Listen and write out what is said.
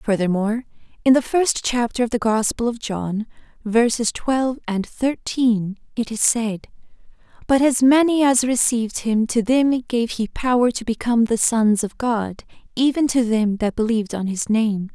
Furthermore, in the first chapter of the Gospel of John, verses 12 and 13, it is said, "But as many as received him, to them gave he power to become the sons of God, even to them that believed on his name,